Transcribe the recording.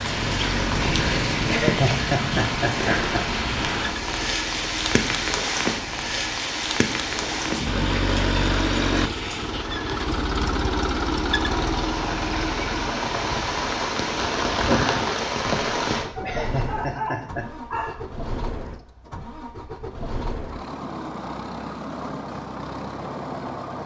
(no speech)